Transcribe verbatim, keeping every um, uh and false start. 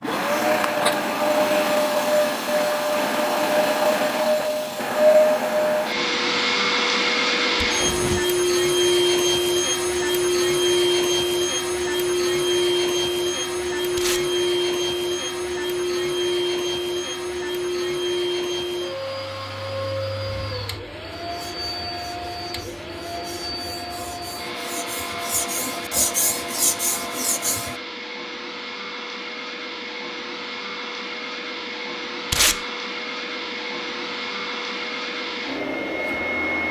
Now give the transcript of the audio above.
(no speech)